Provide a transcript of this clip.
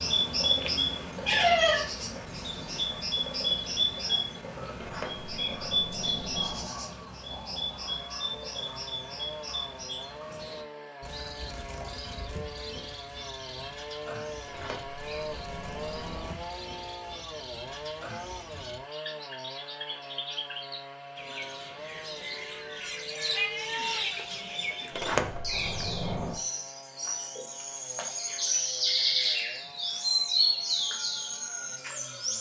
(no speech)